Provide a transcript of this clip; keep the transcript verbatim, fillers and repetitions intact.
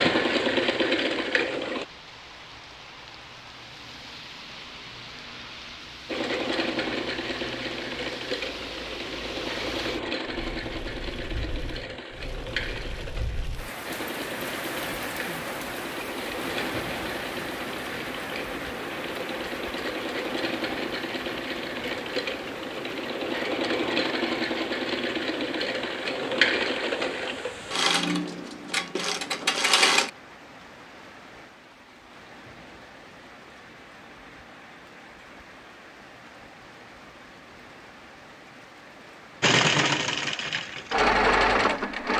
(no speech)